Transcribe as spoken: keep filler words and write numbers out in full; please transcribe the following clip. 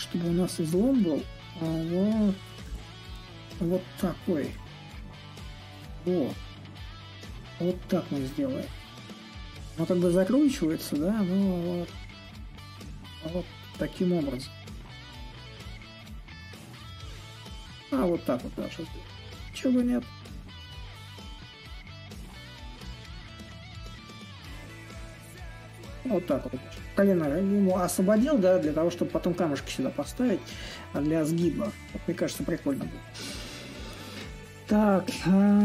чтобы у нас излом был вот, вот такой. Вот. Вот так мы сделаем. Он как бы закручивается, да, но вот, вот таким образом. А вот так вот даже. Чего нет. Вот так вот. Колено ему освободил, да, для того, чтобы потом камушки сюда поставить, а для сгиба. Вот, мне кажется, прикольно будет. Так.